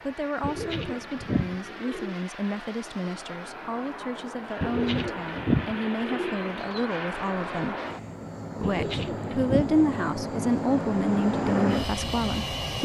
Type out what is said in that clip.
But there were also Presbyterians, Lutherans, and Methodist ministers, all with churches of their own in the town, and he may have flirted a little with all of them. Who lived in the house was an old woman named Doña Pascuala,